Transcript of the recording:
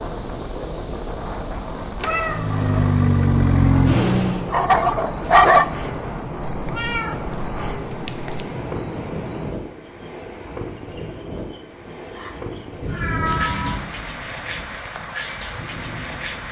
(no speech)